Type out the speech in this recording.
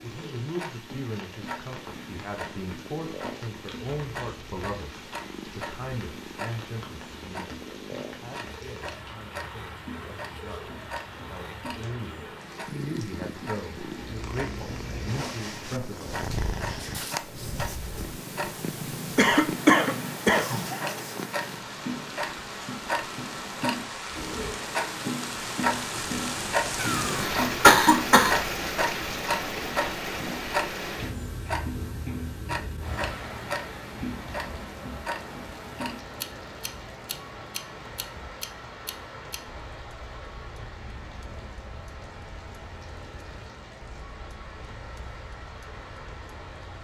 Remove the feeling of discomfort he had of being forced to think her own heart's beloved with the kind of and gentleness he needed. He knew he had so, and was grateful and meant to express it.